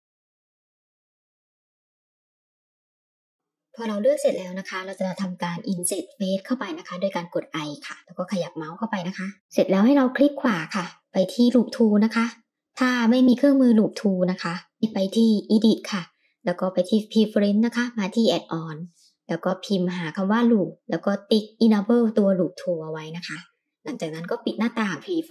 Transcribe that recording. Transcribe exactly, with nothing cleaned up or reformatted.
พอเราเลือกเสร็จแล้วนะคะเราจะทำการ insert face เข้าไปนะคะโดยการกด I ค่ะแล้วก็ขยับเมาส์เข้าไปนะคะเสร็จแล้วให้เราคลิกขวาค่ะไปที่ Loop Tool นะคะถ้าไม่มีเครื่องมือ Loop Tool นะคะไปที่ Edit ค่ะแล้วก็ไปที่ Preference นะคะมาที่ Add-on แล้วก็พิมพ์หาคำว่า Loop แล้วก็ติ๊ก Enable ตัว Loop Tool เอาไว้นะคะหลังจากนั้นก็ปิดหน้าต่าง